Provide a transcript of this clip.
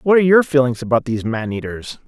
What are your feelings about these man-eaters?